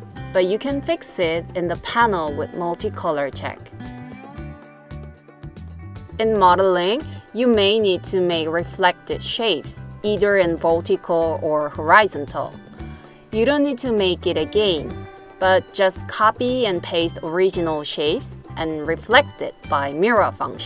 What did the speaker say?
but you can fix it in the panel with multicolor check. In modeling, you may need to make reflected shapes, either in vertical or horizontal. You don't need to make it again, but just copy and paste original shapes and reflect it by mirror function.